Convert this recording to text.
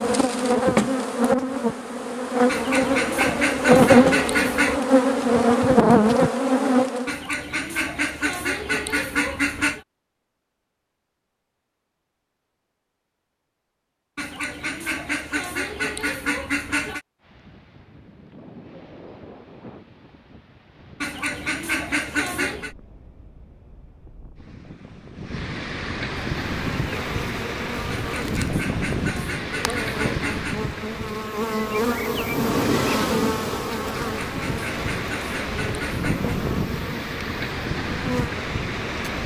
(no speech)